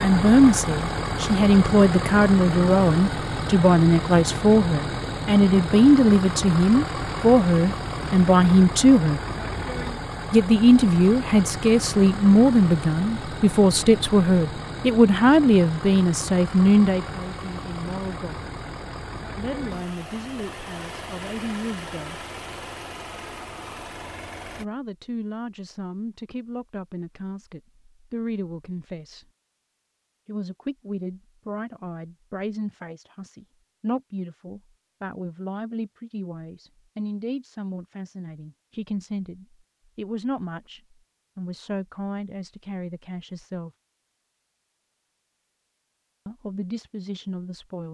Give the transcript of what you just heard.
and Boehmer said she had employed the Cardinal de Rohan to buy the necklace for her, and it had been delivered to him, for her, and by him to her. Yet the interview had scarcely more than begun before steps were heard. It would hardly have been a safe noonday pacing in moral gossip, let alone the dissolute Paris of 80 years ago. Rather too large a sum to keep locked up in a casket, the reader will confess. She was a quick-witted, bright-eyed, brazen-faced hussy, not beautiful, but with lively, pretty ways, and indeed somewhat fascinating. She consented. It was not much, and was so kind as to carry the cash herself. Of the disposition of the spoil.